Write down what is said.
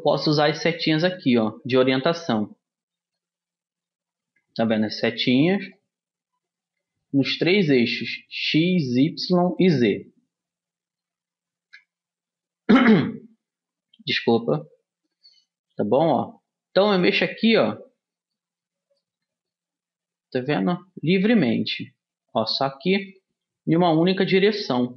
posso usar as setinhas aqui, ó, de orientação. Tá vendo as setinhas? Nos 3 eixos X, Y e Z. Desculpa. Tá bom, ó. Então eu mexo aqui, ó. Tá vendo? Livremente. Ó, só aqui em uma única direção.